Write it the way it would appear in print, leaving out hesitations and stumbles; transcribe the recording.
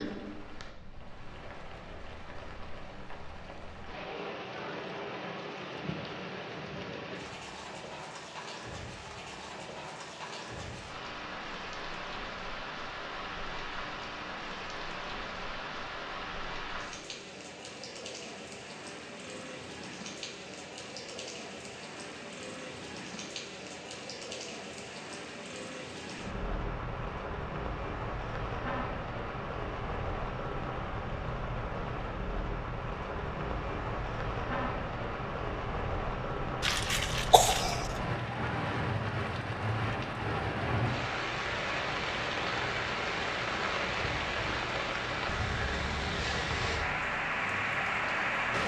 (no speech)